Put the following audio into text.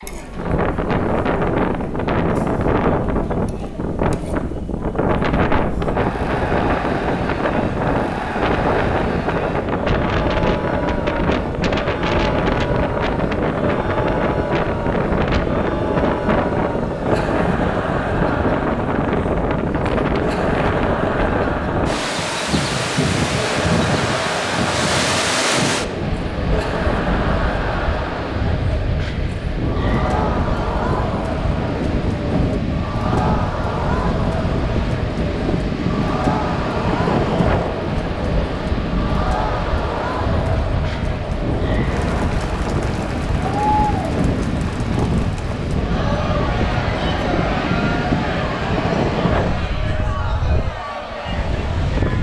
(no speech)